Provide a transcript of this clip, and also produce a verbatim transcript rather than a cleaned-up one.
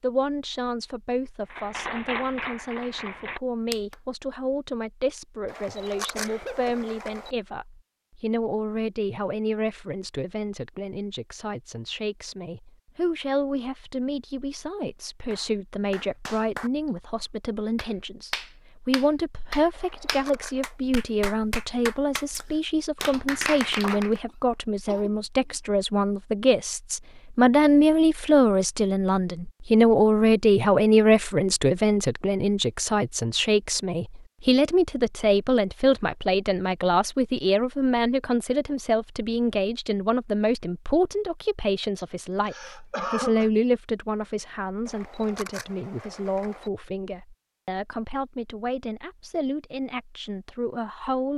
The one chance for both of us and the one consolation for poor me was to hold to my desperate resolution more firmly than ever. You know already how any reference to events at Gleninch excites and shakes me. Who shall we have to meet you besides? Pursued the Major, brightening with hospitable intentions. We want a perfect galaxy of beauty around the table as a species of compensation when we have got Miserrimus Dexter as one of the guests. Madame Mirlifleur is still in London. You know already how any reference to events at Gleninch excites and shakes me. He led me to the table and filled my plate and my glass with the air of a man who considered himself to be engaged in one of the most important occupations of his life. He slowly lifted one of his hands and pointed at me with his long forefinger. Compelled me to wait in absolute inaction through a whole